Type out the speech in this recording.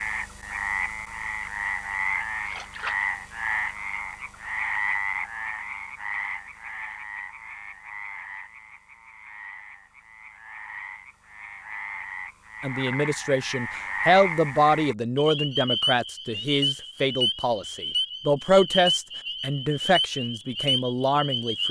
And the administration held the body of the Northern Democrats to his fatal policy, though protests and defections became alarmingly frequent.